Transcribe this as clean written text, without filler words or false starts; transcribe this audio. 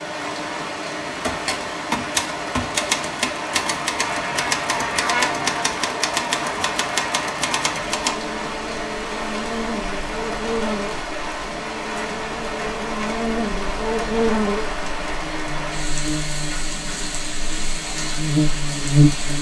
(no speech)